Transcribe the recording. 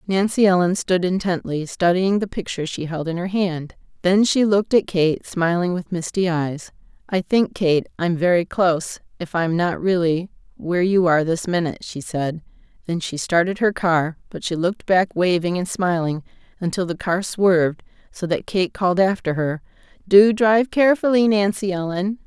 Nancy Ellen stood intently, studying the picture she held in her hand. Then she looked at Kate, smiling with misty eyes. "I think, Kate, I'm very close, if I'm not really where you are this minute," she said. Then she started her car, but she looked back waving and smiling until the car swerved so that Kate called after her, "Do drive carefully, Nancy Ellen."